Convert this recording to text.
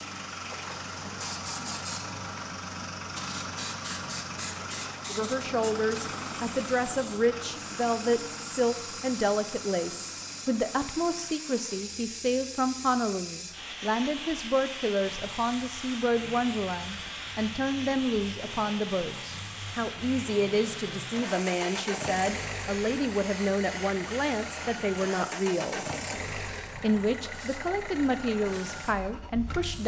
over her shoulders at the dress of rich velvet, silk, and delicate lace. With the utmost secrecy he sailed from Honolulu, landed his bird killers upon the seabird wonderland, and turned them loose upon the birds. "How easy it is to deceive a man," she said. "A lady would have known at one glance that they were not real." In which the collected material was piled and pushed